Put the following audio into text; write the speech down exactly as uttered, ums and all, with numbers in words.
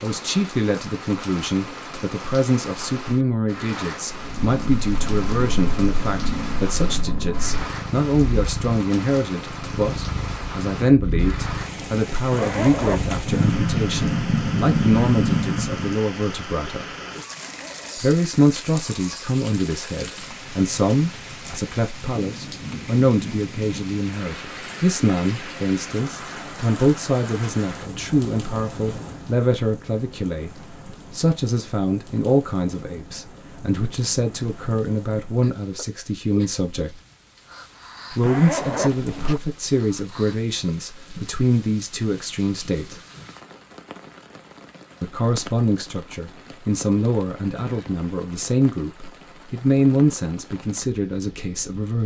Those chiefly led to the conclusion that the presence of supernumerary digits might be due to reversion from the fact that such digits not only are strongly inherited, but, as I then believed, have the power of regrowth after amputation, like the normal digits of the lower vertebrata. Various monstrosities come under this head, and some, as a cleft palate, are known to be occasionally inherited. This man, for instance, had on both sides of his neck a true and powerful levator claviculae, such as is found in all kinds of apes, and which is said to occur in about one out of sixty human subjects. Rodents exhibit a perfect series of gradations between these two extreme states, a corresponding structure in some lower and adult member of the same group. It may in one sense be considered as a case of reversion.